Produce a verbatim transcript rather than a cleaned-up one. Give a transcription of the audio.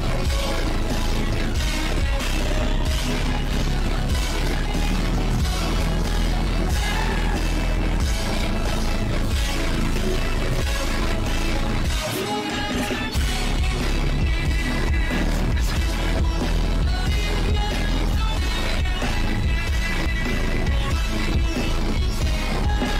(no speech)